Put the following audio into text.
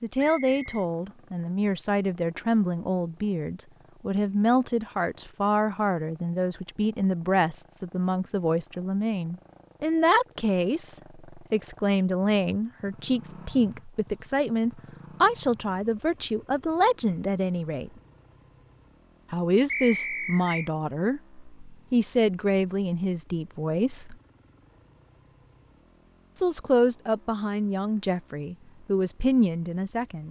The tale they told, and the mere sight of their trembling old beards, would have melted hearts far harder than those which beat in the breasts of the monks of Oyster-le-Main. "In that case," exclaimed Elaine, her cheeks pink with excitement, "I shall try the virtue of the legend at any rate." "How is this, my daughter?" he said gravely in his deep voice. The castles closed up behind young Geoffrey, who was pinioned in a second.